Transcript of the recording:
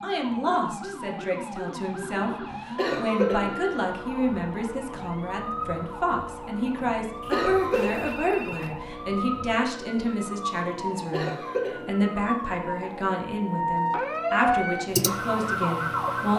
"I am lost," said Drakestail to himself, when by good luck he remembers his comrade friend Fox, and he cries, "A burglar, a burglar!" Then he dashed into Mrs. Chatterton's room, and the bagpiper had gone in with him, after which it had closed again, while